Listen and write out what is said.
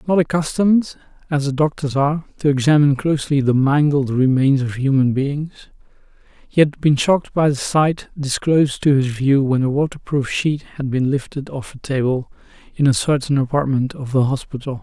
Not accustomed, as the doctors are, to examine closely the mangled remains of human beings, he had been shocked by the sight disclosed to his view when a waterproof sheet had been lifted off a table in a certain apartment of the hospital.